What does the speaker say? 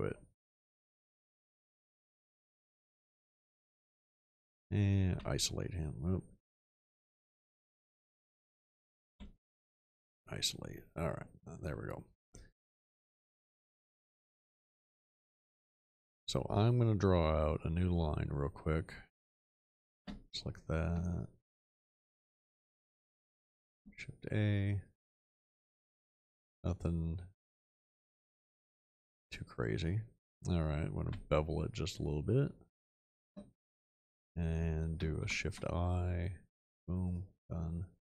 it. And isolate him. Oop. Isolate. All right, there we go. So I'm going to draw out a new line real quick. Just like that. Shift A. Nothing too crazy. All right, I'm going to bevel it just a little bit. And do a Shift I. Boom. Done.